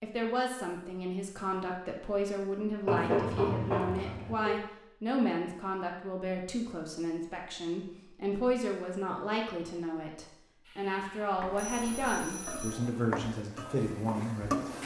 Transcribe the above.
If there was something in his conduct that Poyser wouldn't have liked if he had known it, why, no man's conduct will bear too close an inspection, and Poyser was not likely to know it. And after all, what had he done? There's diversions as a fitting warning, right?